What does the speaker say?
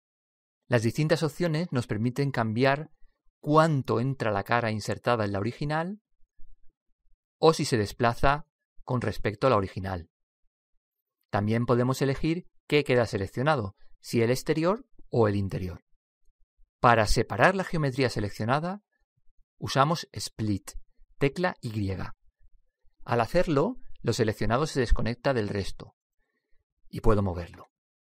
Las distintas opciones nos permiten cambiar cuánto entra la cara insertada en la original o si se desplaza con respecto a la original. También podemos elegir qué queda seleccionado, si el exterior o el interior. Para separar la geometría seleccionada, usamos Split, tecla Y. Al hacerlo, lo seleccionado se desconecta del resto y puedo moverlo.